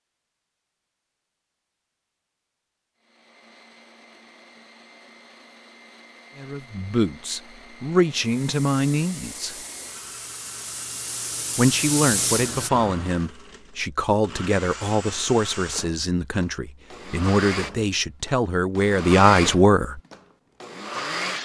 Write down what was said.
Pair of boots reaching to my knees. When she learnt what had befallen him, she called together all the sorceresses in the country in order that they should tell her where the eyes were.